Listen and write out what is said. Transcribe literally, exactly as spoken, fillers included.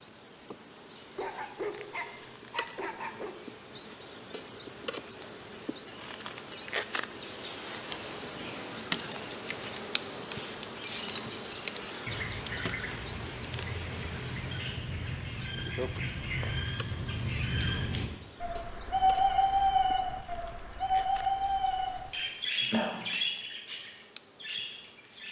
Tutup.